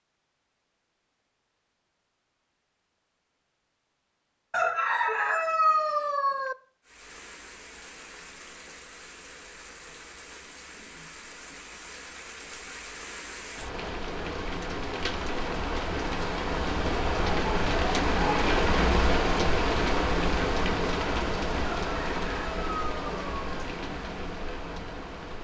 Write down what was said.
(no speech)